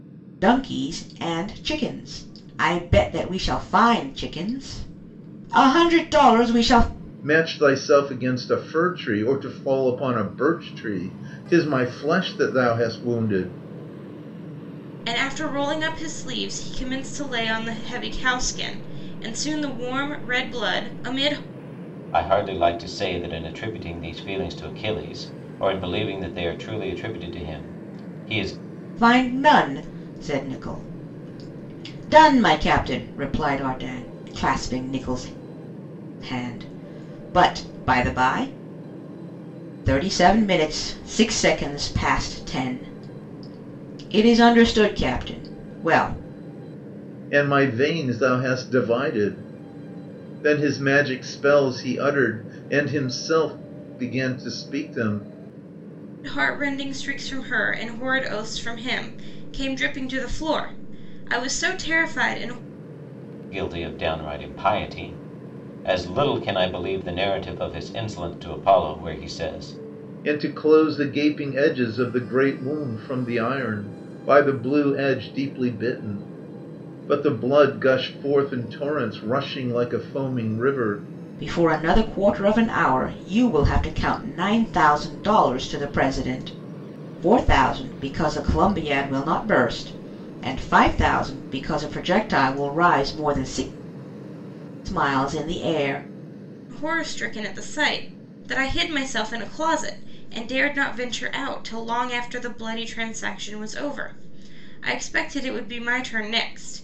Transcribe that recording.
donkeys, and chickens. I bet that we shall find chickens. $100 we shall... Match thyself against a fir tree, or to fall upon a birch tree. 'Tis my flesh that thou hast wounded. And after rolling up his sleeves, he commenced to lay on the heavy cowskin, and soon the warm, red blood, amid... I hardly like to say that in attributing these feelings to Achilles, or in believing that they are truly attributed to him, he is... Find none, said Nicholl. Done, my captain, replied Ardan, clasping Nicholl's hand. But, by the by, 37 minutes, 6 seconds past 10. It is understood, Captain. Well. And my veins thou hast divided. Then his magic spells he uttered, and himself began to speak them. Heart-rending shrieks from her, and horrid oaths from him, came dripping to the floor. I was so terrified and... Guilty of downright impiety. As little can I believe the narrative of his insolence to Apollo, where he says, and to close the gaping edges of the great wound from the iron, by the blue edge deeply bitten. But the blood gushed forth in torrents, rushing like a foaming river. Before another quarter of an hour, you will have to count $9,000 to the President. 4,000 because a Columbiad will not burst, and 5,000 because a projectile will rise more than 6 miles in the air. Horror-stricken at the sight, that I hid myself in a closet, and dared not venture out till long after the bloody transaction was over. I expected it would be my turn next.